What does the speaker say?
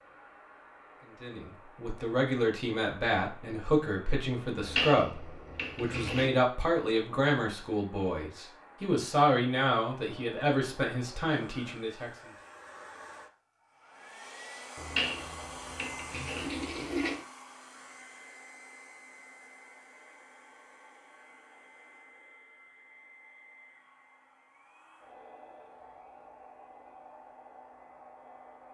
Continuing with the regular team at bat and Hooker pitching for the scrub, which was made up partly of grammar school boys. He was sorry now that he had ever spent his time teaching the Texans.